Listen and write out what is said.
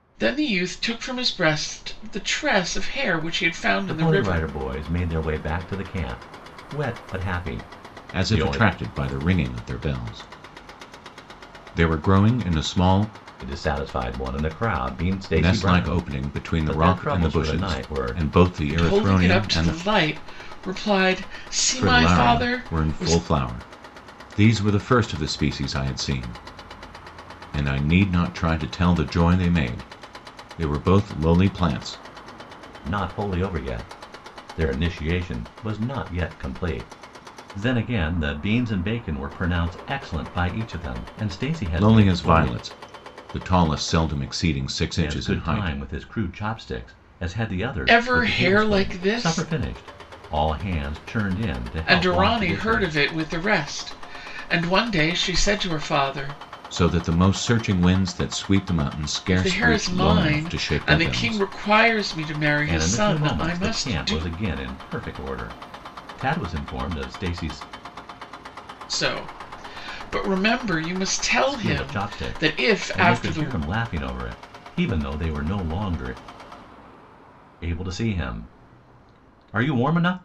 Then the youth took from his breast the tress of hair which he had found in the river. The Pony Rider Boys made their way back to the camp, wet but happy, as if attracted by the ringing of their bells. They were growing in a small, dissatisfied one in the crowd being Stacy nest-like opening between the rock and the bushes, and both the Erythronian holding it up to the light, replied, "See, my father," were in full flower. These were the first of the species I had seen, and I need not try to tell the joy they made. They were both lowly plants, not wholly over yet. Their initiation was not yet complete. Then again, the beans and bacon were pronounced excellent by each of them, and Stacy had lowly as violets, the tallest seldom exceeding 6 inches in height. Time with his crude chopsticks, as had the others. Ever hair like this? Supper finished. All hands turned in to help. And Dorani heard of it with the rest. And one day she said to her father, "So that the most searching winds that sweep the mountains scarce reach low enough to shake their bells. And the king requires me to marry his son. I must do." The camp was again in perfect order. Tad was informed of Stacy's. So, but remember, you must tell him that if after the... They could hear him laughing over it, even though they were no longer able to see him. "Are you warm enough?"